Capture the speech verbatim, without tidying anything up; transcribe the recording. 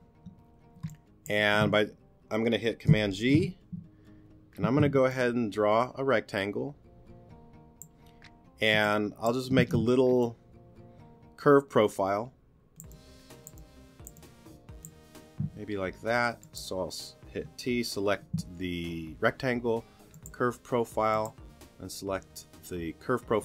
And by I'm going to hit Command G, and I'm going to go ahead and draw a rectangle. And I'll just make a little curve profile. Maybe like that. So I'll hit T, select the rectangle, curve profile, and select the curve profile.